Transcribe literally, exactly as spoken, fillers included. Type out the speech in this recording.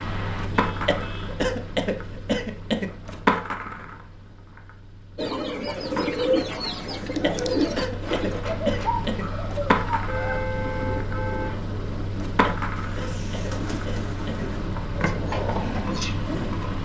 (no speech)